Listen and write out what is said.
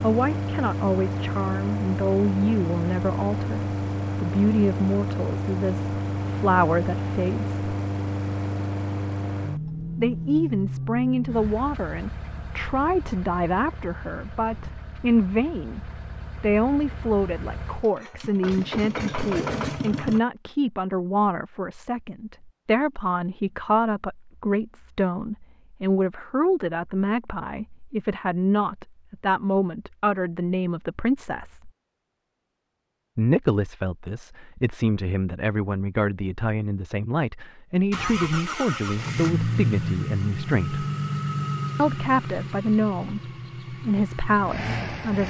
A wife cannot always charm, though you will never alter. The beauty of mortals is as flower that fades. They even sprang into the water and tried to dive after her, but in vain. They only floated like corks in the enchanted pool and could not keep under water for a second. Thereupon he caught up a great stone and would have hurled it at the magpie if it had not at that moment uttered the name of the princess. Nicholas felt this. It seemed to him that everyone regarded the Italian in the same light, and he treated him cordially, though with dignity and restraint. Held captive by the gnome in his palace under